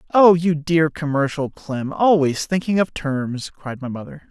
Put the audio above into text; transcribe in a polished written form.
"Oh, you dear commercial Clem, always thinking of terms," cried my mother.